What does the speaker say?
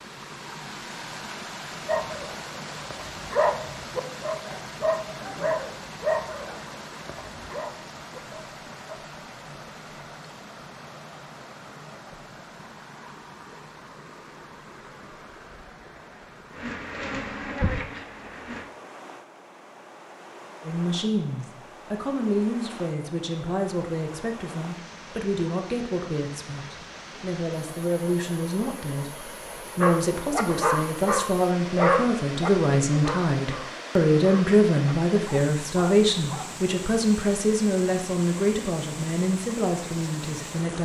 In machines, a commonly used phrase which implies what we expect of them, but we do not get what we expect. Nevertheless, the revolution was not dead, nor is it possible to say thus far and no further to the rising tide, hurried and driven by the fear of starvation, which at present presses no less on the greater part of men in civilized communities than it does